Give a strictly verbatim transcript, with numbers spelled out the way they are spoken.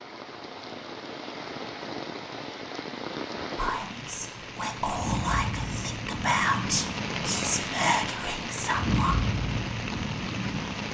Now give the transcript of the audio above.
Times where all I can think about is murdering someone.